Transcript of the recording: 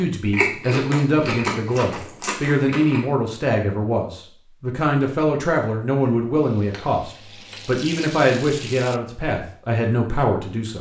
huge beast as it loomed up against the glow, bigger than any mortal stag ever was. The kind of fellow traveler no one would willingly accost, but even if I had wished to get out of its path, I had no power to do so.